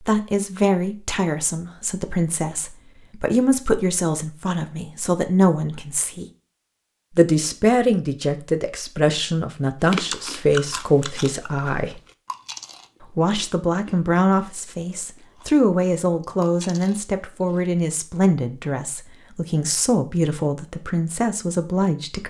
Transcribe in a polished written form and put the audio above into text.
"That is very tiresome," said the princess, "but you must put yourselves in front of me so that no one can see." The despairing, dejected expression of Natasha's face caught his eye. Washed the black and brown off his face, threw away his old clothes, and then stepped forward in his splendid dress, looking so beautiful that the princess was obliged to